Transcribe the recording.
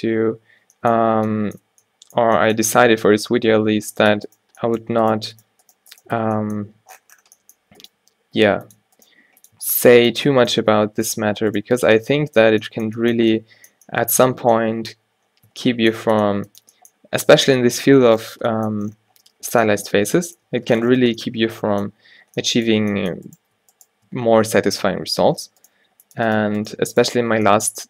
to, or I decided for this video at least that I would not say too much about this matter, because I think that it can really at some point keep you from, especially in this field of stylized faces, it can really keep you from achieving more satisfying results. And especially in my last